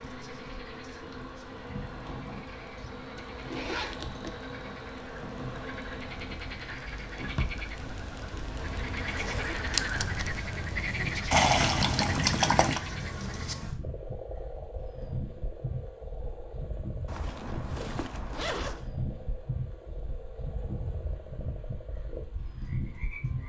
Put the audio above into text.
(no speech)